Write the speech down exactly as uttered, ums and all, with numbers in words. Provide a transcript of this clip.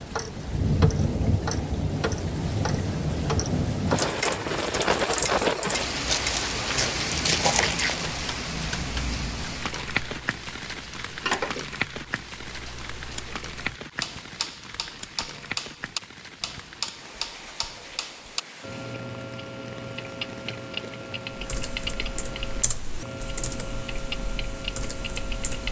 (no speech)